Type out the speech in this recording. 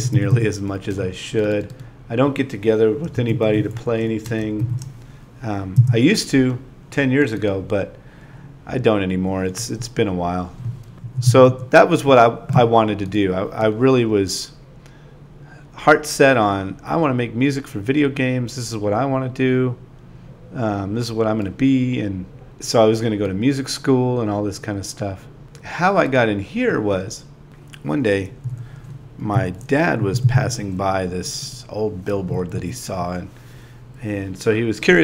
nearly as much as I should. I don't get together with anybody to play anything. I used to 10 years ago, but I don't anymore. It's been a while. So that was what I wanted to do. I really was heart set on, I want to make music for video games. This is what I want to do. This is what I'm going to be. And so I was going to go to music school and all this kind of stuff. How I got in here was one day my dad was passing by this old billboard that he saw, and so he was curious